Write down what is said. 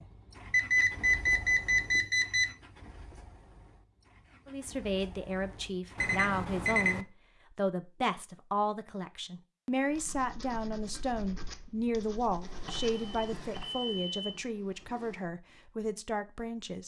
He surveyed the Arab chief, now his own, though the best of all the collection. Mary sat down on the stone near the wall, shaded by the thick foliage of a tree which covered her with its dark branches.